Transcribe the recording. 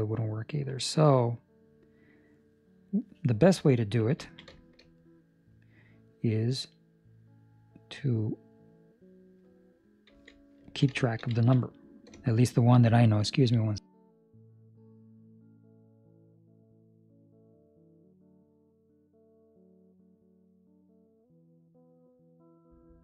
it wouldn't work either. So the best way to do it is to keep track of the number, at least the one that I know. Excuse me one second.